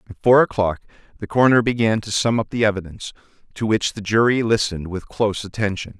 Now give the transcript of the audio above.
At 4 o'clock, the coroner began to sum up the evidence, to which the jury listened with close attention.